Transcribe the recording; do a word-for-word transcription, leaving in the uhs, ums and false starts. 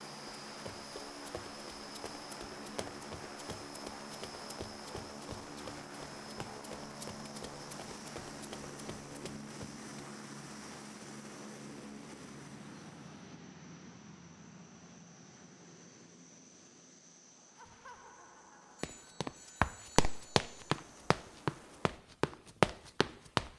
(no speech)